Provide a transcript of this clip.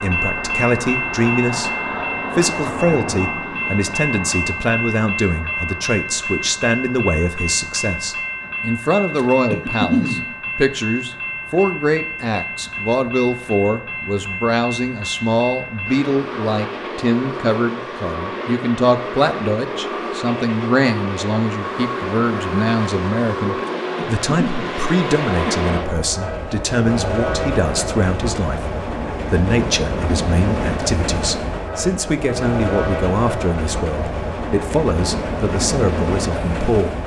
Impracticality, dreaminess, physical frailty, and his tendency to plan without doing are the traits which stand in the way of his success. In front of the royal palace, Pictures, 4 Great Acts Vaudeville 4 was browsing a small, beetle-like tin-covered car. You can talk Plattdeutsch, something grand as long as you keep the verbs and nouns of American. The type predominating in a person determines what he does throughout his life, the nature of his main activities. Since we get only what we go after in this world, it follows that the cerebral is often poor.